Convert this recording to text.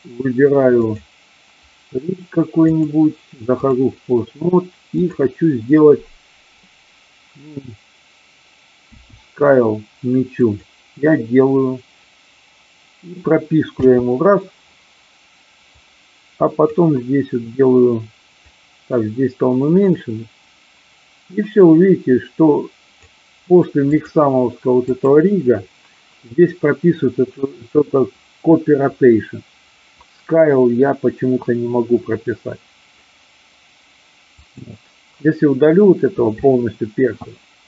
выбираю риск какой-нибудь, захожу в Force Mode и хочу сделать Scale мячу. Я делаю. И прописку я ему раз. А потом здесь вот делаю. Так, здесь-то он уменьшен. И все, увидите, что после миксамовского вот этого рига здесь прописывается только Copy Rotation. Scale я почему-то не могу прописать. Если удалю вот этого полностью перса,